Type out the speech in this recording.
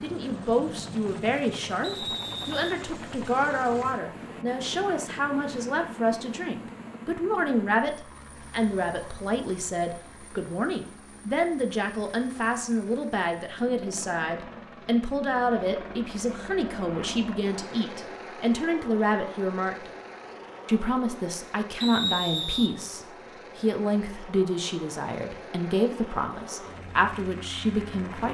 Didn't you boast you were very sharp? You undertook to guard our water. Now show us how much is left for us to drink. Good morning, Rabbit. And the Rabbit politely said, Good morning. Then the Jackal unfastened a little bag that hung at his side and pulled out of it a piece of honeycomb which he began to eat. And turning to the Rabbit, he remarked, To promise this, I cannot die in peace. He at length did as she desired, and gave the promise, after which she became quite